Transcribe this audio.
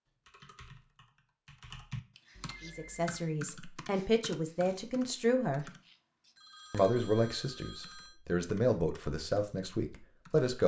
these accessories, and Pitcher was there to construe her. Mothers were like sisters. There is the mailboat for the South next week. Let us go.